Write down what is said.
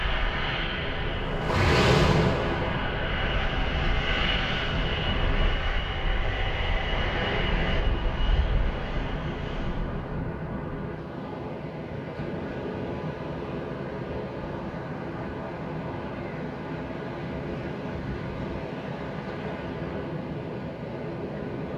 (no speech)